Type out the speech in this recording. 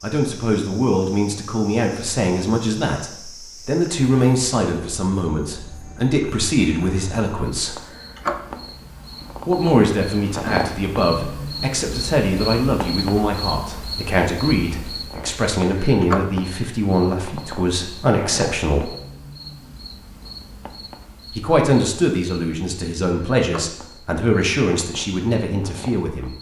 I don't suppose the world means to call me out for saying as much as that. Then the two remained silent for some moments, and Dick proceeded with his eloquence. What more is there for me to add to the above, except to tell you that I love you with all my heart? The Count agreed, expressing an opinion that the 51 Lafitte was unexceptional. He quite understood these allusions to his own pleasures, and her assurance that she would never interfere with him.